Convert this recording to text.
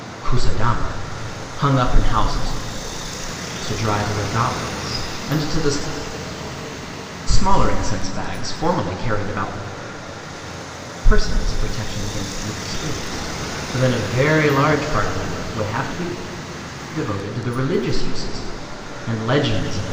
Kusadama, hung up in houses to dry their goblins, and to the smaller incense bags formerly carried about persons protection against evil spirits. But then a very large part of the work would have to be devoted to the religious uses and legends of